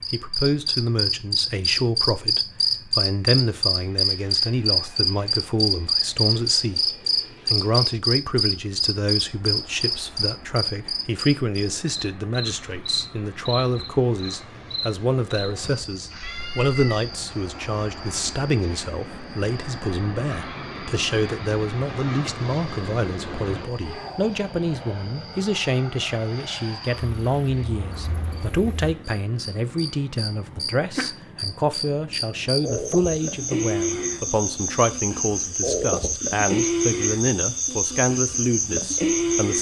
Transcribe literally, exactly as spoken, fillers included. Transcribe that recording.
He proposed to the merchants a sure profit by indemnifying them against any loss that might befall them by storms at sea, and granted great privileges to those who built ships for that traffic. He frequently assisted the magistrates in the trial of causes as one of their assessors. One of the knights who was charged with stabbing himself laid his bosom bare, to show that there was not the least mark of violence upon his body. No Japanese woman is ashamed to show that she is getting along in years, but all take pains that every detail of the dress and coiffure shall show the full age of the wearer. Upon some trifling cause of disgust, and, Pegula Nina, for scandalous lewdness, and the